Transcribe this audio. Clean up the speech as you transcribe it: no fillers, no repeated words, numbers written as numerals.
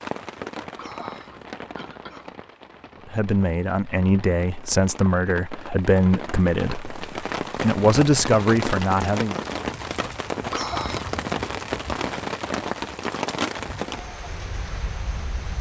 had been made on any day since the murder had been committed. And it was a discovery for not having...